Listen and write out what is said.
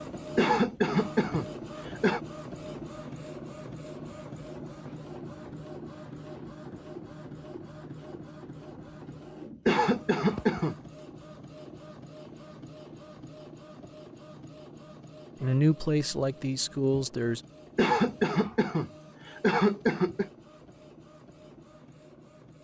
In a new place like these schools, there's